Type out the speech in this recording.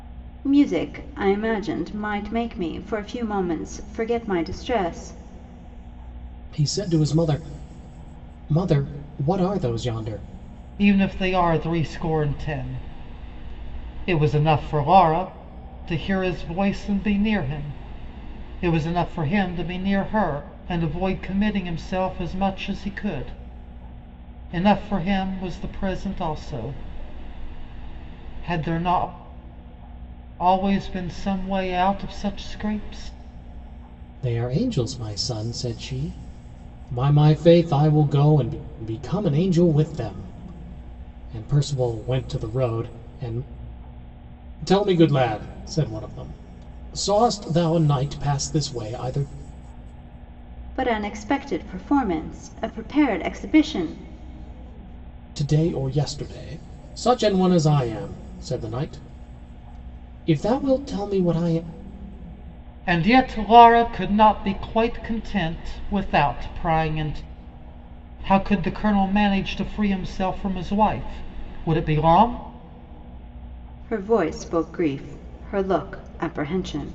'Music, I imagined, might make me, for a few moments, forget my distress.' He said to his mother, 'Mother, what are those yonder?' 'Even if they are 70. It was enough for Laura to hear his voice and be near him. It was enough for him to be near her and avoid committing himself as much as he could. Enough for him was the present also. Had there not always been some way out of such scrapes?' 'They are angels, my son,' said she. 'By my faith I will go and become an angel with them.' And Percival went to the road, and 'Tell me, good lad,' said one of them, 'sawest thou a knight pass this way either?' 'But an expected performance, a prepared exhibition.' 'Today or yesterday, such an one as I am,' said the knight. 'If thou wilt tell me what I am.' And yet Laura could not be quite content without prying into. How could the colonel manage to free himself from his wife? Would it be long? Her voice spoke grief, her look apprehension.